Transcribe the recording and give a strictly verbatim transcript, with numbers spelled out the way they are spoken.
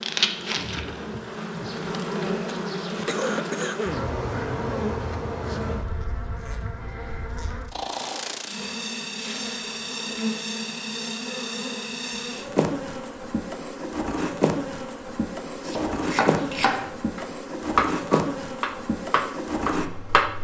(no speech)